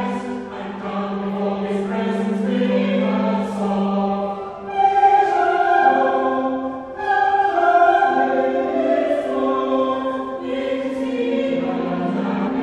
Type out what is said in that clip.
(no speech)